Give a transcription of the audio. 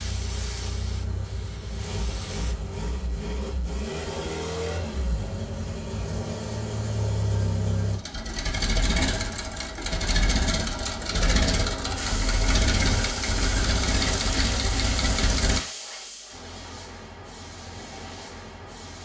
(no speech)